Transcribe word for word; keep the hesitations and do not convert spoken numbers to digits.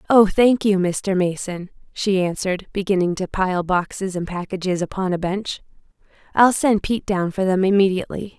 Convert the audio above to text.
"Oh, thank you, Mister Mason," she answered, beginning to pile boxes and packages upon a bench. "I'll send Pete down for them immediately."